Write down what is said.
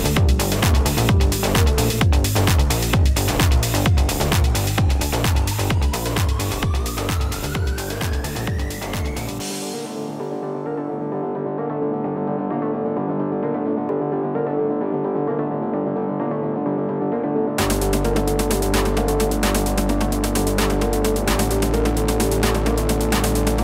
(no speech)